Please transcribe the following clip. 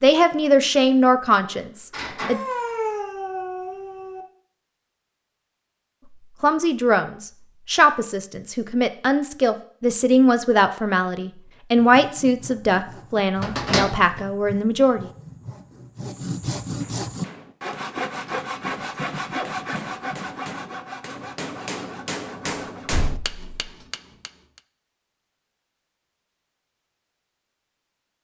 They have neither shame nor conscience. Clumsy drones, shop assistants who commit unskillful. The sitting was without formality, and white suits of duck, flannel, and alpaca were in the majority.